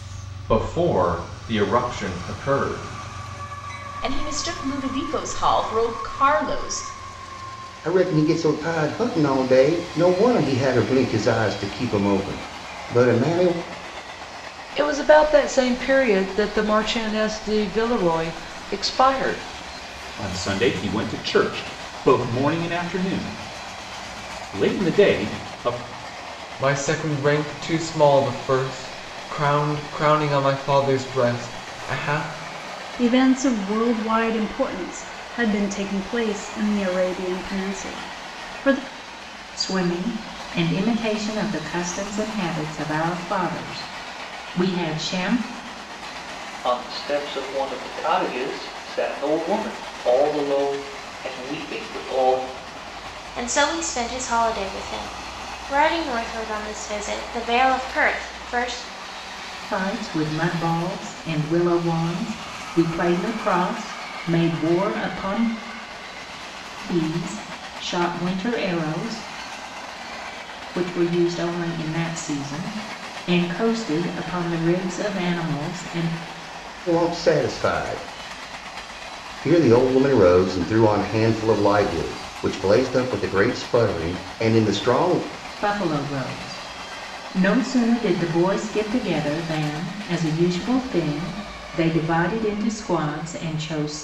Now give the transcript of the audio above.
before the eruption occurred. And he mistook Ludoviko's hall for old Carlo's. I reckon he gets so tired hunting all day, no wonder he had her blink his eyes to keep them open. But Emmanuel... It was about that same period that the Marchioness de Villeroy expired. On Sunday, he went to church, both morning and afternoon. Late in the day, my second rank too small the first, crowning on my father's breast, Events of worldwide importance had been taking place in the Arabian Peninsula. For the swimming and imitation of the customs and habits of our fathers, we had Shem. On the steps of one of the cottages sat an old woman, all alone and weeping with all. And so he spent his holiday with him. Riding northward on this visit, the Vale of Perth first. Fights with mud balls and willow wands, we played lacrosse, made war upon bees, shot winter arrows, which were used only in that season, and coasted upon the ribs of animals and walked satisfied. Here the old woman arose and threw on a handful of light wood, which blazed up with a great sputtering, and in the strong buffalo rose. No sooner did the boys get together than, as a usual thing, they divided into squads and chose